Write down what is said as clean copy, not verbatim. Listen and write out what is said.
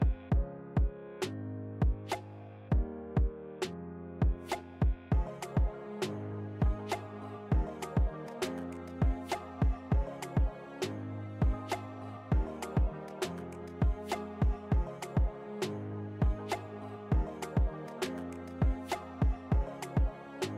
(no speech)